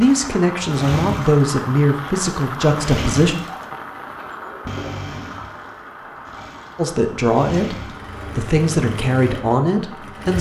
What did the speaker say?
These connections are not those of mere physical juxtaposition. That draw it, the things that are carried on it,